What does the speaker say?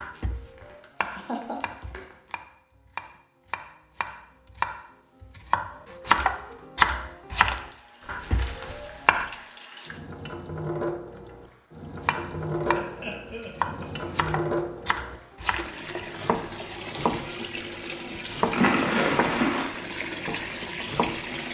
(no speech)